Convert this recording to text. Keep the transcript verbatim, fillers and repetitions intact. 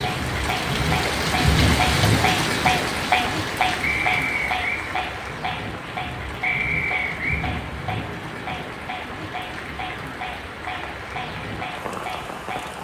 (no speech)